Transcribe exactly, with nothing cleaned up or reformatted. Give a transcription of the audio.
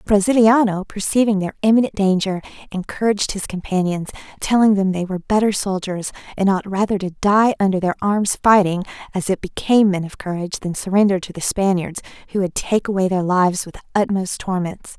Brasiliano, perceiving their imminent danger, encouraged his companions, telling them they were better soldiers and ought rather to die under their arms fighting, as it became men of courage, than surrender to the Spaniards, who would take away their lives with utmost torments.